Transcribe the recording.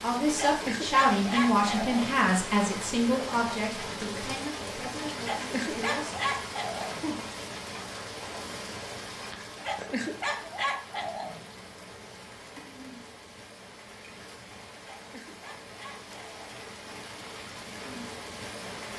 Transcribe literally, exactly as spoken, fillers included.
All this stuff is shouting, and Washington has as its single object the